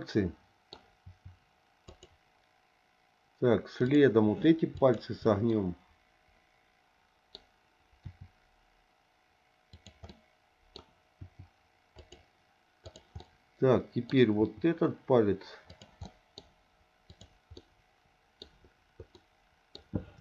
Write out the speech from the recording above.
пальцы. Так, следом вот эти пальцы согнем. Так, теперь вот этот палец.